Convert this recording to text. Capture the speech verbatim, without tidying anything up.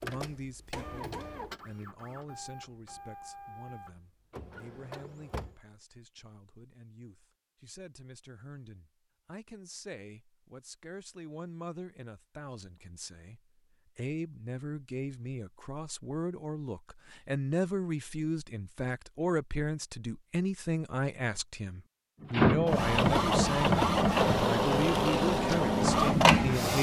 Among these people, and in all essential respects one of them, Abraham Lincoln passed his childhood and youth. She said to Mister Herndon, "I can say what scarcely one mother in a thousand can say. Abe never gave me a cross word or look, and never refused in fact or appearance to do anything I asked him. You know I am never saying, I believe we will carry the state of the